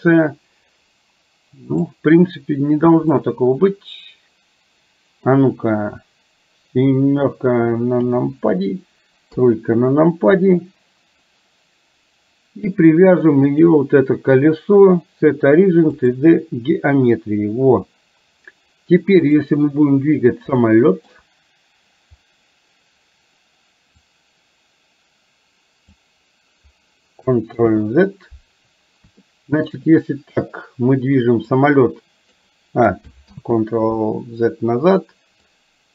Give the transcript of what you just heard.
реакция. Ну, в принципе, не должно такого быть. А ну-ка. 7 на нампаде. 3 на нампаде. И привяжем ее, вот это колесо, Set Origin 3D геометрии. Вот. Теперь, если мы будем двигать самолет, Ctrl-Z, значит, если так мы движем самолет, Ctrl-Z назад,